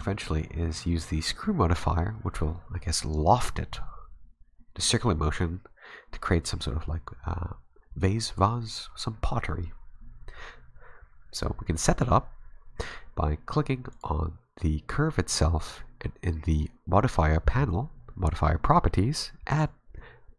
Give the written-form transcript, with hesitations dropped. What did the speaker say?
eventually is use the screw modifier, which will, I guess, loft it to circular motion to create some sort of like vase, some pottery. So we can set that up by clicking on the curve itself and in the modifier panel, modifier properties, add